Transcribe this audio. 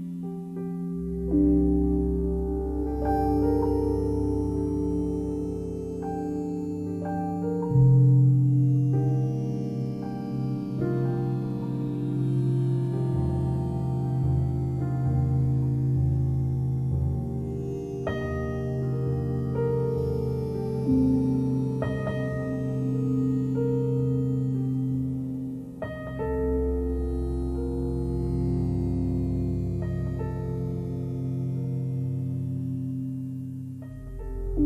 (no speech)